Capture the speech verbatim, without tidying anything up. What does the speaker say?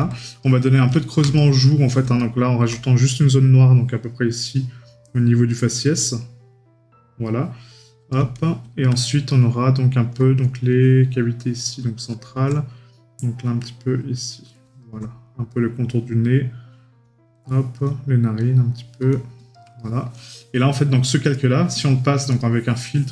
On va donner un peu de creusement au jour, en fait, hein, donc là, en rajoutant juste une zone noire, donc à peu près ici, au niveau du faciès. Voilà. Hop. Et ensuite, on aura donc un peu donc les cavités ici, donc centrales. Donc là, un petit peu ici. Voilà. Un peu le contour du nez. Hop. Les narines, un petit peu. Voilà. Et là, en fait, donc ce calque-là, si on le passe donc avec un filtre,